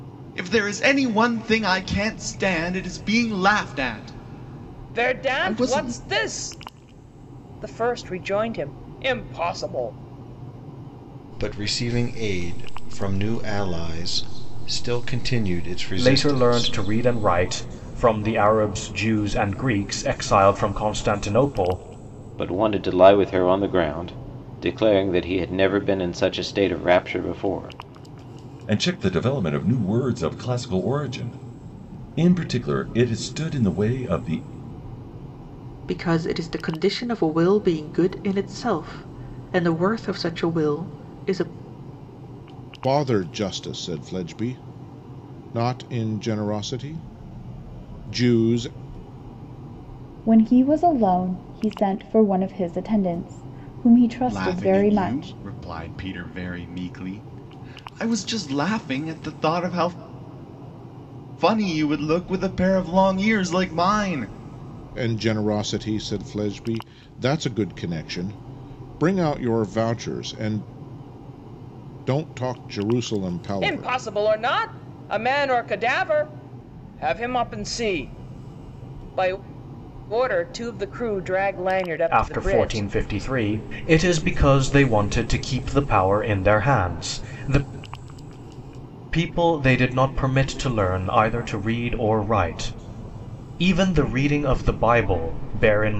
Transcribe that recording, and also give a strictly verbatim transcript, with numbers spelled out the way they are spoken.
If there is any one thing I can't stand, it is being laughed at. Verdant, what's this? The first rejoined him. Impossible. But receiving aid from new allies, still continued its resistance. Later learned to read and write from the Arabs, Jews, and Greeks exiled from Constantinople, but wanted to lie with her on the ground, declaring that he had never been in such a state of rapture before. And check the development of new words of classical origin. In particular, it has stood in the way of the... Because it is the condition of a will being good in itself, and the worth of such a will is a... Bother justice, said Fledgeby. Not in generosity? Jews... When he was alone, he sent for one of his attendants, whom he trusted laughing very at much. You, replied Peter very meekly. I was just laughing at the thought of how funny you would look with a pair of long ears like mine. And generosity, said Fledgeby. That's a good connection. Bring out your vouchers, and don't talk Jerusalem palaver. Impossible or not, a man or a cadaver, have him up and see. By order, two of the crew dragged Lanyard up After to the bridge. fourteen fifty-three, it is because they wanted to keep the power in their hands. The people they did not permit to learn either to read or write. Even the reading of the Bible, bear in